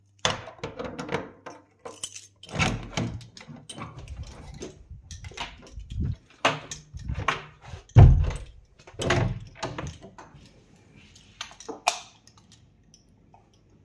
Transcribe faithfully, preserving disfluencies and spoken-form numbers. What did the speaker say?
(no speech)